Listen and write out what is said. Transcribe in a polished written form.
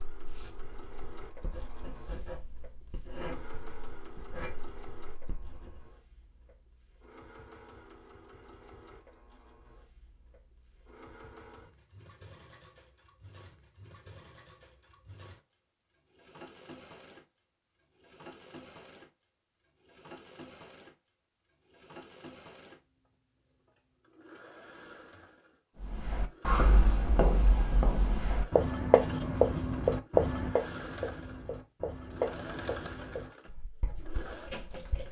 (no speech)